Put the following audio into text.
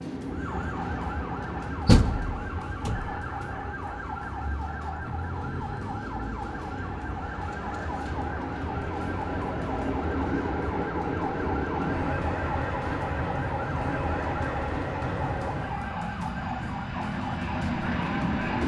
(no speech)